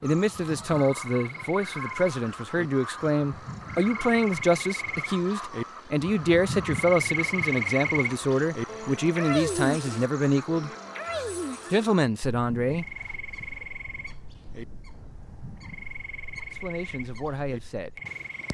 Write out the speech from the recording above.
In the midst of this tumult, the voice of the president was heard to exclaim, "Are you playing with justice, accused? And do you dare set your fellow citizens an example of disorder, which even in these times has never been equaled?" "Gentlemen," said Andre, explanations of what I have said.